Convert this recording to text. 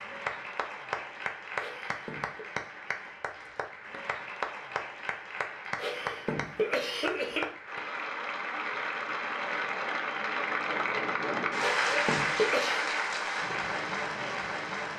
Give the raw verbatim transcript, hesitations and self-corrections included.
(no speech)